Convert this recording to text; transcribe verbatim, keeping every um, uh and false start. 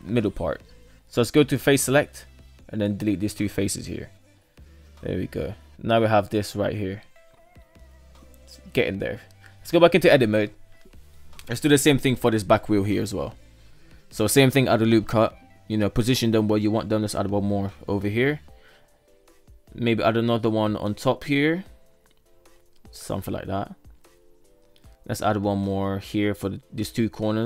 middle part. So let's go to face select and then delete these two faces here. There we go. Now we have this right here. Let's get in there. Let's go back into edit mode. Let's do the same thing for this back wheel here as well. So same thing, add a loop cut. You know, position them where you want them. Let's add one more over here. Maybe add another one on top here. Something like that. Let's add one more here for the, these two corners.